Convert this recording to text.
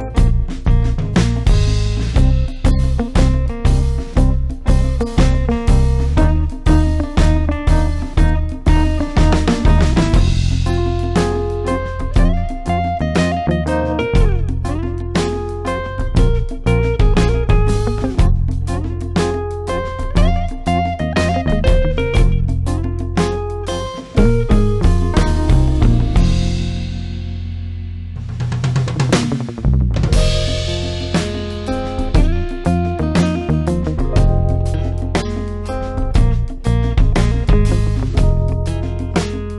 (no speech)